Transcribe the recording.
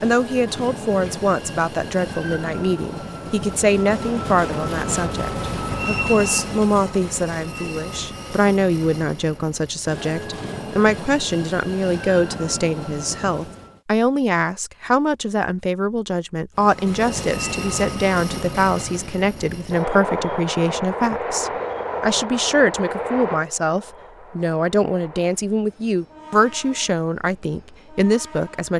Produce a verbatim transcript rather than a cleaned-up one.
And though he had told Florence once about that dreadful midnight meeting, he could say nothing farther on that subject. Of course, Maman thinks that I am foolish, but I know you would not joke on such a subject, and my question did not merely go to the state of his health. I only ask, how much of that unfavorable judgment ought in justice to be set down to the fallacies connected with an imperfect appreciation of facts? I should be sure to make a fool of myself. No, I don't want to dance even with you. Virtue shown, I think, in this book as much